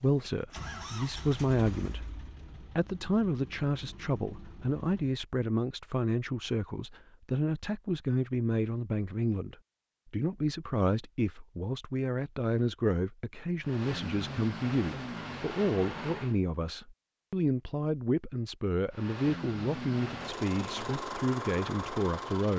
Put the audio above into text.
Well, sir, this was my argument. At the time of the Chartist trouble, an idea spread amongst financial circles that an attack was going to be made on the Bank of England. Do not be surprised if, whilst we are at Diana's Grove, occasional messages come from you, for all or any of us. Julian plied whip and spur, and the vehicle, rocking with its speed, swept through the gate and tore up the road.